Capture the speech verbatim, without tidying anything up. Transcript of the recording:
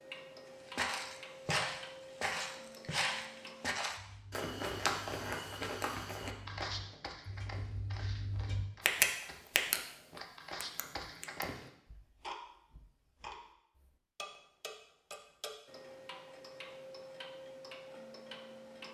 (no speech)